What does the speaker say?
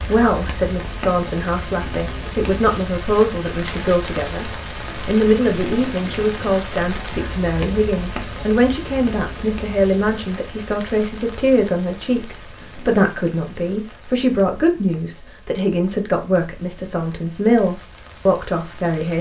"Well," said Mr. Thornton, half laughing, "it was not my proposal that we should go together. In the middle of the evening she was called down to speak to Mary Higgins, and when she came back Mr. Hale imagined that he saw traces of tears on her cheeks; but that could not be, for she brought good news, that Higgins had got work at Mr. Thornton's mill, walked off very hastily.